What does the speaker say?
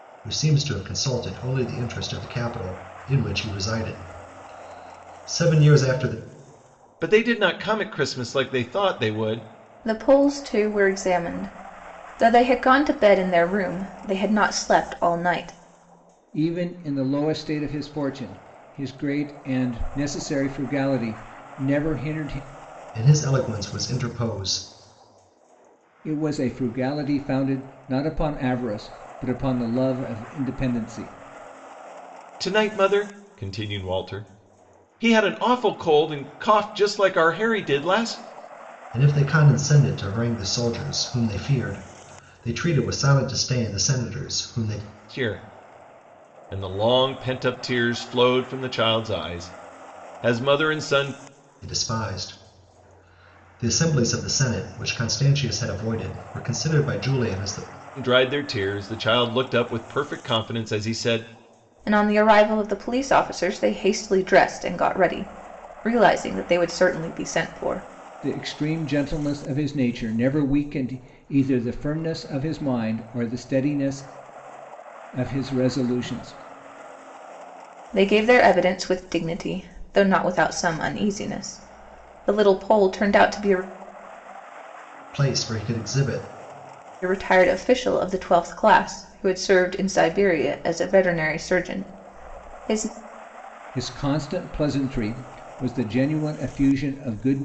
who seems to have consulted only the interest of the capital in which he resided. 7 years after the... But they did not come at Christmas like they thought they would. The Poles, too, were examined. Though they had gone to bed in their room, they had not slept all night. Even in the lowest state of his fortune, his great and necessary frugality never hindered him. And his eloquence was interposed. It was a frugality founded not upon avarice, but upon the love of independency. "Tonight, Mother," continued Walter, "he had an awful cold and coughed just like our Harry did last." And if they condescended to harangue the soldiers, whom they feared, they treated with silent disdain the senators, whom they... Here, and the long pent-up tears flowed from the child's eyes, as mother and son they despised. The assemblies of the Senate, which Constantius had avoided, were considered by Julian as the... Dried their tears, the child looked up with perfect confidence as he said, and on the arrival of the police officers they hastily dressed and got ready, realizing that they would certainly be sent for. The extreme gentleness of his nature never weakened either the firmness of his mind or the steadiness of his resolutions. They gave their evidence with dignity, though not without some uneasiness. The little Pole turned out to be a place where he could exhibit a retired official of the 12th class who had served in Siberia as a veterinary surgeon. His constant pleasantry was the genuine effusion of good